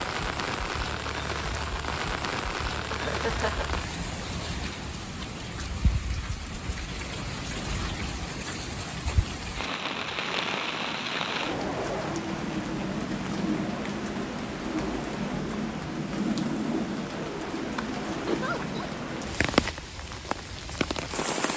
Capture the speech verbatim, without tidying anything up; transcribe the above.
(no speech)